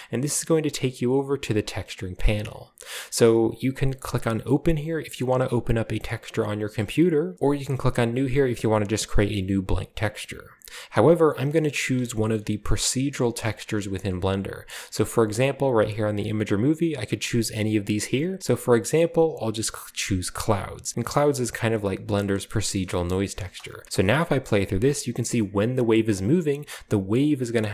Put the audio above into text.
And this is going to take you over to the texturing panel. So you can click on open here if you want to open up a texture on your computer, or you can click on new here if you want to just create a new blank texture. However, I'm going to choose one of the procedural textures within Blender. So for example, right here on the image or movie, I could choose any of these here. So for example, I'll just choose clouds. And clouds is kind of like Blender's procedural noise texture. So now if I play through this, you can see when the wave is moving, the wave is going to